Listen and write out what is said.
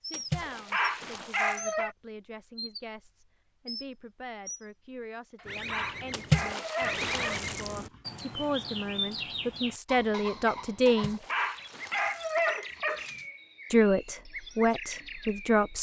"Sit down," said Gervaise, abruptly addressing his guests, "and be prepared for a curiosity unlike anything you have ever seen before." He paused a moment, looking steadily at Dr. Dean. "Druet, wet with drops."